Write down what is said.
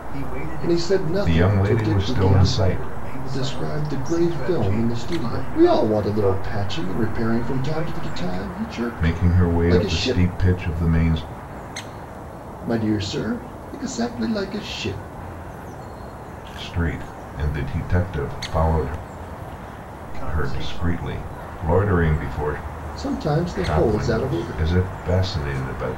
And he said nothing. The young lady was still in sight. Described the gray film in the studio. We all want a little patching and repairing from time to time, he chirped. Making her way up the steep pitch of the mains. My dear sir, exactly like a ship. Street, and the detective followed her discreetly, loitering before. Sometimes the hole is out of order. As if fascinated by